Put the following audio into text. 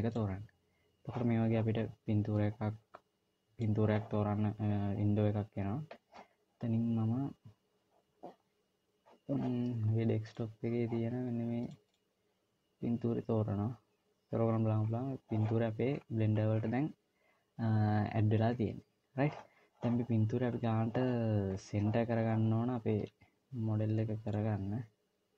තෝරන්න. එතකොට මේ වගේ අපිට පින්තූරයක් තෝරන්න වින්ඩෝ එකක් එනවා. එතනින් මම මේ ඩෙස්ක්ටොප් එකේ තියෙන මෙන්න මේ පින්තූරය තෝරනවා. තෝරගෙන බලමු පින්තූරය අපේ බ්ලෙන්ඩර් වලට දැන් ඇඩ් වෙලා තියෙනවා. රයිට්. දැන් මේ පින්තූරය අපි ගන්නට සෙන්ටර් කරගන්න ඕන අපේ මොඩල් එක කරගන්න.